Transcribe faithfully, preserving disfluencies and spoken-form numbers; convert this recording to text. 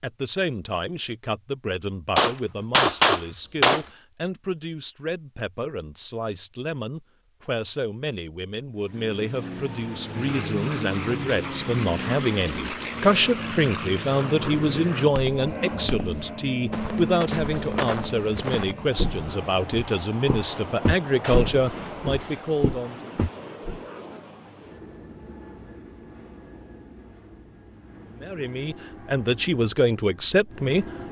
At the same time she cut the bread and butter with a masterly skill, and produced red pepper and sliced lemon, where so many women would merely have produced reasons and regrets for not having any. Cushat Prinkly found that he was enjoying an excellent tea without having to answer as many questions about it as a Minister for Agriculture might be called on to. Marry me, and that she was going to accept me,